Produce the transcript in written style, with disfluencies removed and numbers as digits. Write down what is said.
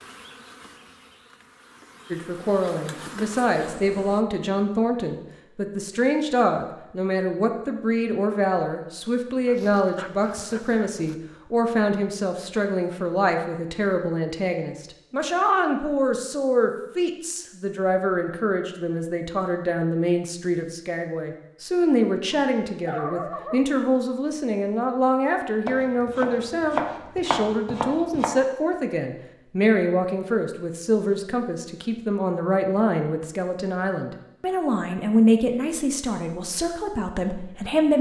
For quarreling. Besides, they belonged to John Thornton, but the strange dog, no matter what the breed or valor, swiftly acknowledged Buck's supremacy or found himself struggling for life with a terrible antagonist. "Mush on, poor sore feets!" the driver encouraged them as they tottered down the main street of Skagway. Soon they were chatting together, with intervals of listening, and not long after, hearing no further sound, they shouldered the tools and set forth again, Mary walking first, with Silver's compass to keep them on the right line with Skeleton Island. In a line, and when they get nicely started, we'll circle about them and hem them